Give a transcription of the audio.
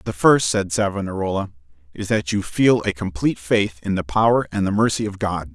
The first, said Savonarola, is that you feel a complete faith in the power and the mercy of God.